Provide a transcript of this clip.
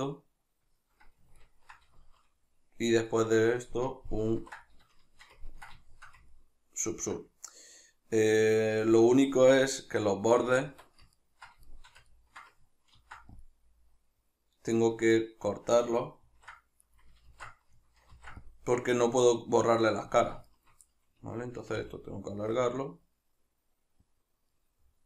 Y después de esto, un sub. Lo único es que los bordes tengo que cortarlos porque no puedo borrarle las caras, ¿vale? Entonces esto tengo que alargarlo